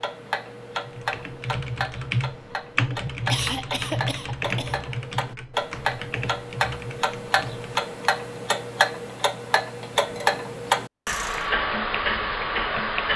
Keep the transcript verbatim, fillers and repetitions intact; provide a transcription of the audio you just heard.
(no speech)